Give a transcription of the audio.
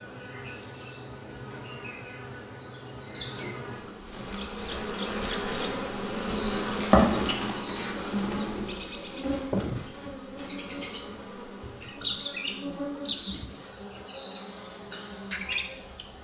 (no speech)